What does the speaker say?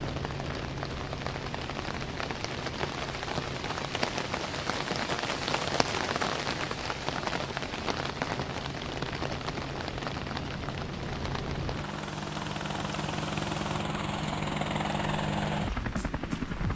(no speech)